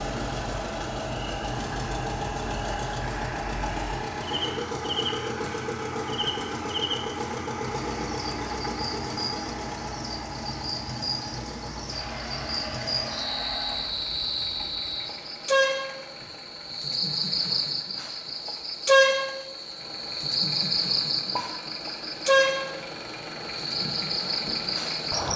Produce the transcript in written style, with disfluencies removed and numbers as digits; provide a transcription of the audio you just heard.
(no speech)